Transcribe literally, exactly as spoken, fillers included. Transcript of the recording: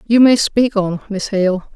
You may speak on, Miss Hale.